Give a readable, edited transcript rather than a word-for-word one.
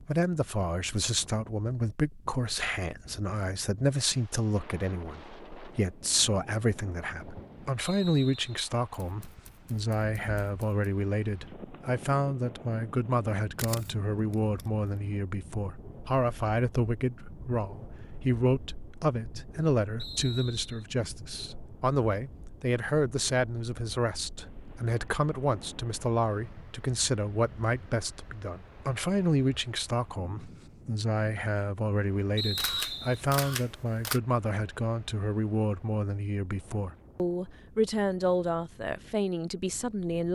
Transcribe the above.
Madame Defarge was a stout woman with big coarse hands and eyes that never seemed to look at anyone, yet saw everything that happened. On finally reaching Stockholm, as I have already related, I found that my good mother had gone to her reward more than a year before. Horrified at the wicked wrong, he wrote of it in a letter to the Minister of Justice. On the way, they had heard the sad news of his arrest, and had come at once to Mr. Lowry to consider what might best be done. On finally reaching Stockholm, as I have already related, I found that my good mother had gone to her reward more than a year before. "Oh," returned old Arthur, feigning to be suddenly in